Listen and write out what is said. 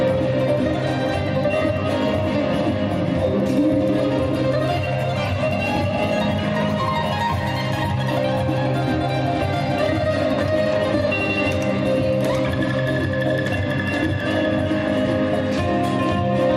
(no speech)